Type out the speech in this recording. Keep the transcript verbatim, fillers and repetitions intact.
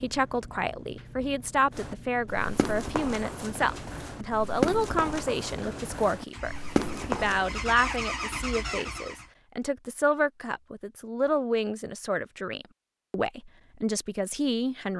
He chuckled quietly, for he had stopped at the fairgrounds for a few minutes himself and held a little conversation with the scorekeeper. He bowed, laughing at the sea of faces, and took the silver cup with its little wings in a sort of dream away, and just because he, Henry